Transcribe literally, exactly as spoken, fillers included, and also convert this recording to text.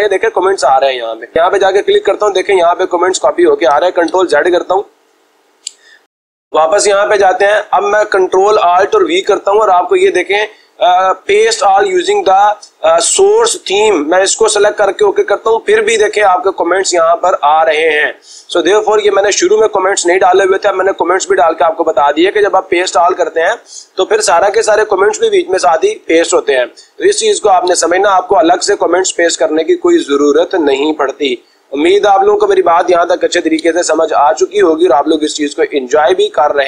देखे कमेंट्स आ रहे हैं यहाँ पे, यहाँ पे जाके क्लिक करता हूँ, देखें यहाँ पे कमेंट्स कॉपी होके आ रहे हैं। कंट्रोल जेड करता हूँ, वापस यहाँ पे जाते हैं। अब मैं कंट्रोल आल्ट और वी करता हूँ और आपको ये देखें paste all using the source theme, मैं इसको सेलेक्ट करके ओके करता हूँ, फिर भी देखें आपके कमेंट्स यहाँ पर आ रहे हैं। सो देयरफॉर ये मैंने शुरू में कमेंट्स नहीं डाले हुए थे, अब मैंने कमेंट्स भी डाल के आपको बता दिया कि जब आप पेस्ट ऑल करते हैं तो फिर सारा के सारे कमेंट्स भी बीच में साथ ही पेस्ट होते हैं। तो इस चीज को आपने समझना, आपको अलग से कमेंट्स पेस्ट करने की कोई जरूरत नहीं पड़ती। उम्मीद आप लोगों को मेरी बात यहाँ तक अच्छे तरीके से समझ आ चुकी होगी और आप लोग इस चीज को एंजॉय भी कर रहे हैं।